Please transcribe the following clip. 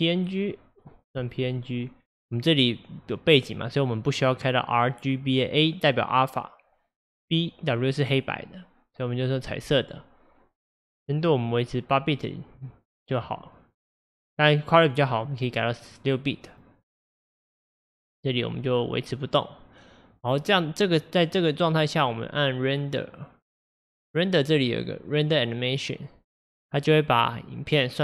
PNG 算 PNG， 我们这里有背景嘛，所以我们不需要开到 RGBA， 代表 Alpha，BW 是黑白的，所以我们就说彩色的。深度我们维持8 bit 就好，当然 quality 比较好，我们可以改到16 bit。这里我们就维持不动。好，这样在这个状态下，我们按 render， 这里有一个 render animation， 它就会把影片算